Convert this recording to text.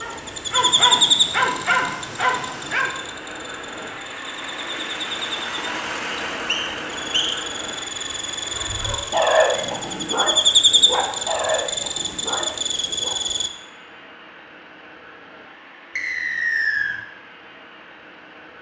(no speech)